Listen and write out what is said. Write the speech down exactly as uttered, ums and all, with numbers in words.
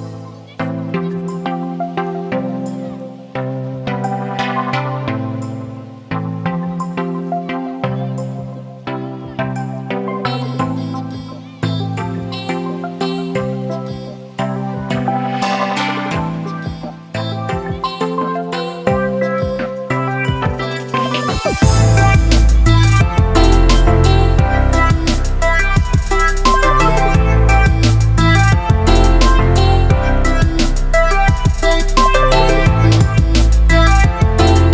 (no speech)